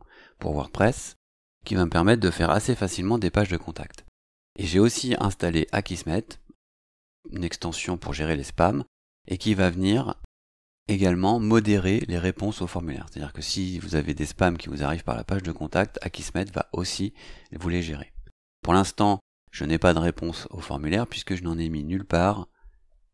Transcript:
pour WordPress qui va me permettre de faire assez facilement des pages de contact. Et j'ai aussi installé Akismet, une extension pour gérer les spams, et qui va venir également modérer les réponses au formulaire. C'est-à-dire que si vous avez des spams qui vous arrivent par la page de contact, Akismet va aussi vous les gérer. Pour l'instant, je n'ai pas de réponse au formulaire puisque je n'en ai mis nulle part